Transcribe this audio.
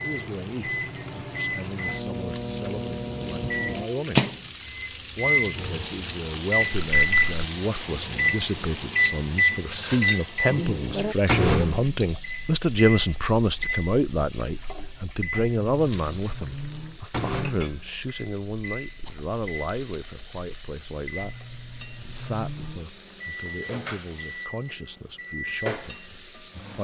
Wyoming. One of those places where wealthy men and worthless and dissipated sons for the season of temples, threshing and hunting. Mr. Jameson promised to come out that night and to bring another man with him. A firearm shooting in one night is rather lively for a quiet place like that. It sat until the intervals of consciousness grew shorter.